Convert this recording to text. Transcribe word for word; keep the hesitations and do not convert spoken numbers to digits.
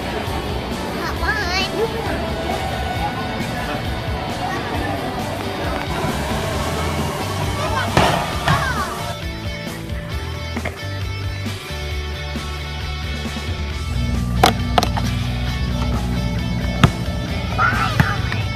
(no speech)